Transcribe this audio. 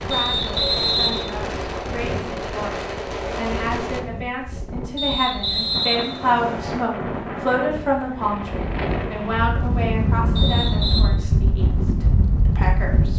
Fragile Sandra raised its voice, and as it advanced into the heaven a thin cloud of smoke floated from the palm tree and wound away across the desert towards the east. "The Peckers!"